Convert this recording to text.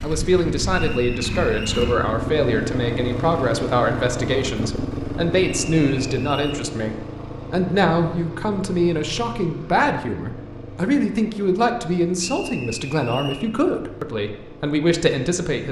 I was feeling decidedly discouraged over our failure to make any progress with our investigations, and Bates' news did not interest me. And now you come to me in a shocking bad humor. I really think you would like to be insulting Mr. Glenarm if you could. And we wish to anticipate